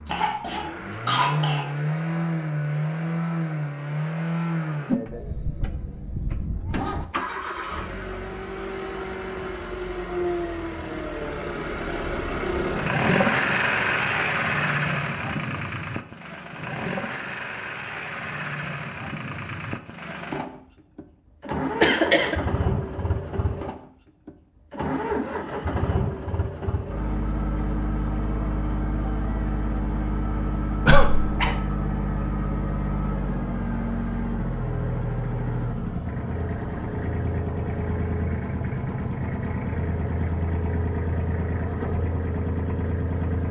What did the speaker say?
(no speech)